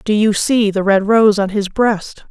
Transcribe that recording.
Do you see the red rose on his breast?